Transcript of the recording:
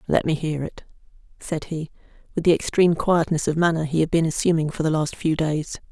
"Let me hear it," said he, with the extreme quietness of manner he had been assuming for the last few days.